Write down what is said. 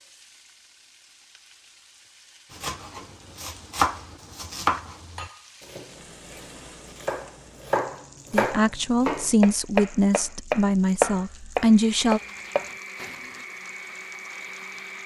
The actual scenes witnessed by myself, and you shall